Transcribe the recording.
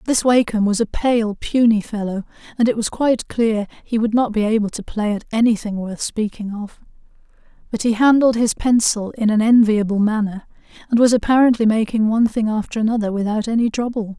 This Wakem was a pale, puny fellow, and it was quite clear he would not be able to play at anything worth speaking of. But he handled his pencil in an enviable manner, and was apparently making one thing after another without any trouble.